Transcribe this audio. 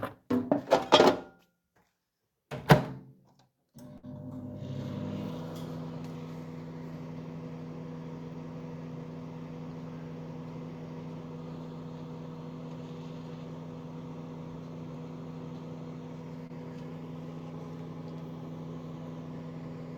(no speech)